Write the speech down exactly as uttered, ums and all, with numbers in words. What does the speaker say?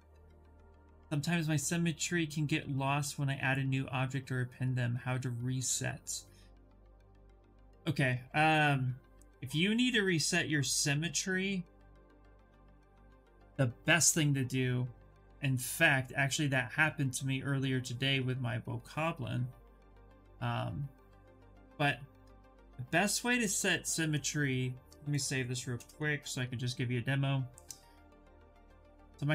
Sometimes my symmetry can get lost when I add a new object or append them. How to reset. Okay, um, if you need to reset your symmetry, the best thing to do, in fact, actually that happened to me earlier today with my Bokoblin, um, but the best way to set symmetry, let me save this real quick so I can just give you a demo.